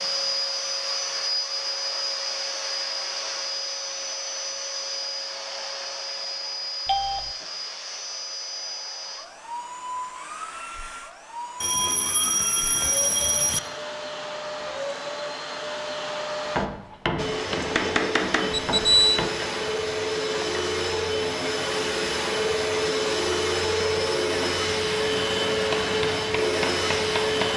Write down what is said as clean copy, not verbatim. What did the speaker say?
(no speech)